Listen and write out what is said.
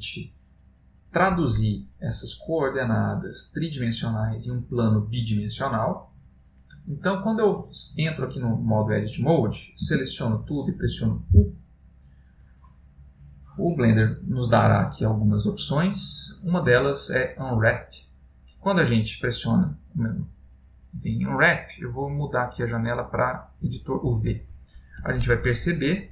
gente traduzir essas coordenadas tridimensionais em um plano bidimensional. Então, quando eu entro aqui no modo Edit Mode, seleciono tudo e pressiono U, o Blender nos dará aqui algumas opções. Uma delas é Unwrap. Quando a gente pressiona em Unwrap, eu vou mudar aqui a janela para editor UV. A gente vai perceber